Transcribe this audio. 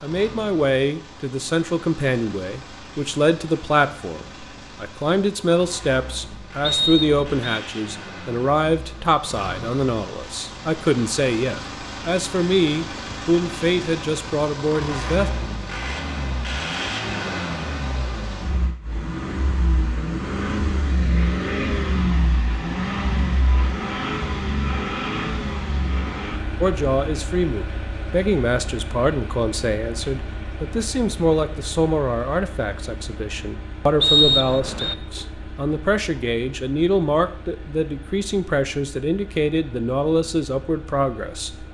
I made my way to the central companionway, which led to the platform. I climbed its metal steps, passed through the open hatches, and arrived topside on the Nautilus. I couldn't say yet. As for me, whom fate had just brought aboard his vessel, Porjaw is free moving. Begging Master's pardon, Conseil answered, but this seems more like the Somarar Artifacts exhibition. Water from the ballast tanks. On the pressure gauge, a needle marked the decreasing pressures that indicated the Nautilus's upward progress.